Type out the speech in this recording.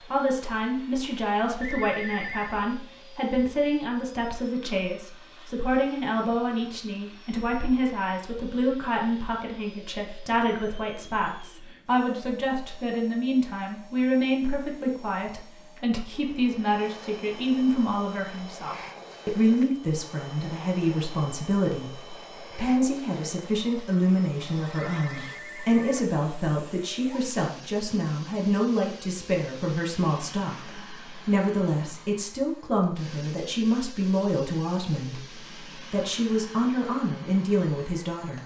All this time Mr. Giles, with the white nightcap on, had been sitting on the steps of the chaise, supporting an elbow on each knee, and wiping his eyes with a blue cotton pocket handkerchief dotted with white spots. "I would suggest that in the meantime we remain perfectly quiet, and keep these matters secret even from Oliver himself." It relieved this friend of a heavy responsibility. Pansy had a sufficient illumination of her own, and Isabel felt that she herself just now had no light to spare from her small stock. Nevertheless, it still clung to her that she must be loyal to Osmond, that she was on her honour in dealing with his daughter.